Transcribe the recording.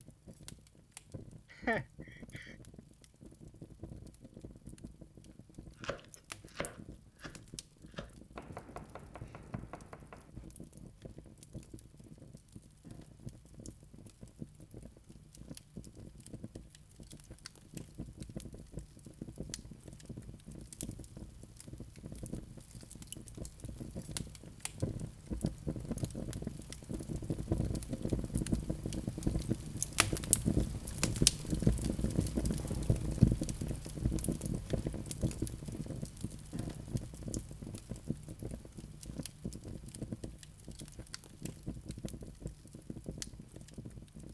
(no speech)